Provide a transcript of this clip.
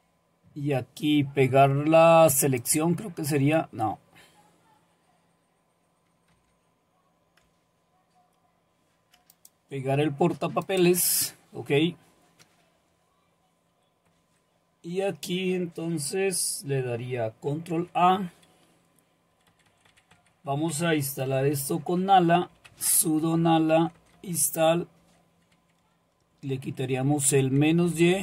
Y aquí pegar la selección, creo que sería, no. Pegar el portapapeles, ok. Y aquí entonces le daría control A. Vamos a instalar esto con nala, sudo nala install. Le quitaríamos el -y.